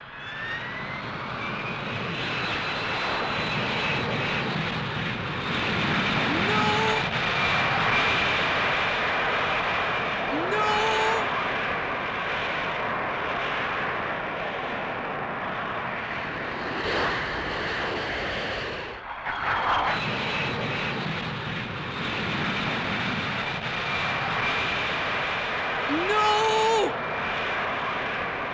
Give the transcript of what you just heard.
No! No! No!